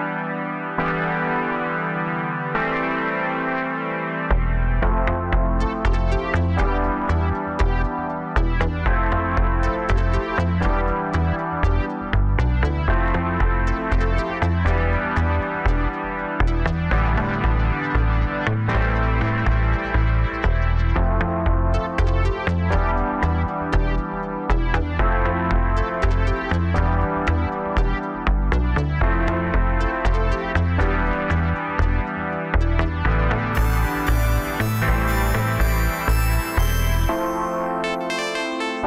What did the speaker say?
(no speech)